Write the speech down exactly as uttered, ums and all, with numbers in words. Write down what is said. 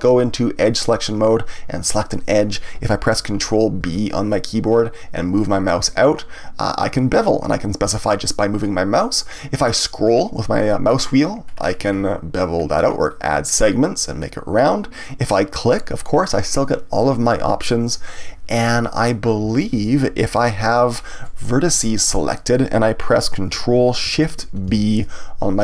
go into edge selection mode and select an edge. If I press control B on my keyboard and move my mouse out, uh, I can bevel, and I can specify just by moving my mouse. If I scroll with my uh, mouse wheel, I can uh, bevel that out or add segments and make it round. If I click, of course, I still get all of my options. And I believe if I have vertices selected and I press control shift B on my